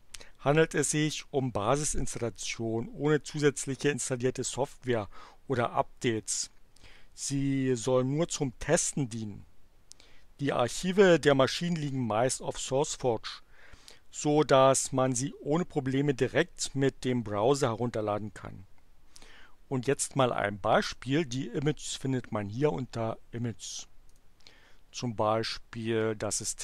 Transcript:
Handelt es sich um Basisinstallationen ohne zusätzliche installierte Software oder Updates. Sie sollen nur zum Testen dienen. Die Archive der Maschinen liegen meist auf SourceForge, so dass man sie ohne Probleme direkt mit dem Browser herunterladen kann. Und jetzt mal ein Beispiel. Die Images findet man hier unter Images. Zum Beispiel das System.